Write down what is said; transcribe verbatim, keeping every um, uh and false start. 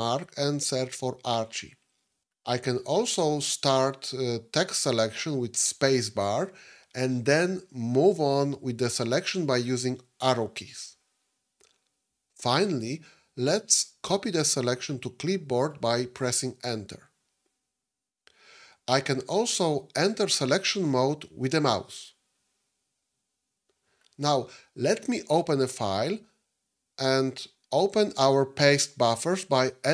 mark and search for Archie. I can also start uh, text selection with spacebar and then move on with the selection by using arrow keys. Finally, let's copy the selection to clipboard by pressing Enter. I can also enter selection mode with the mouse. Now, let me open a file and open our paste buffers by